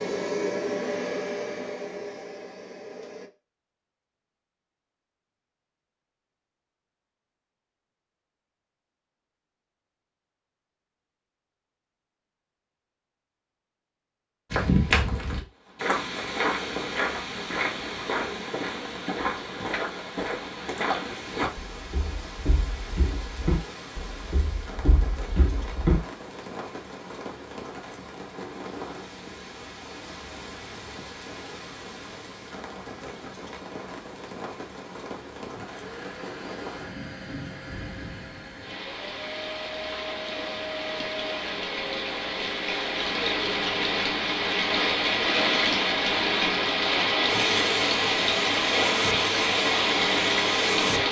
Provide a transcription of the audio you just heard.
(no speech)